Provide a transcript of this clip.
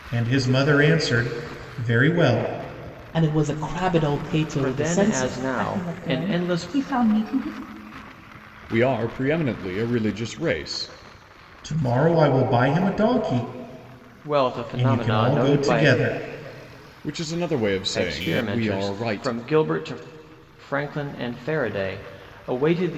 And his mother answered, "Very well." And it was a crabbed old Cato the censor. As now, an endless... We found meeting. We are preeminently a religious race. Tomorrow I will buy him a donkey. Well, the phenomenon and you can all go together. Which is another way of saying that we are right. From Gilbert to Franklin and Faraday, awaited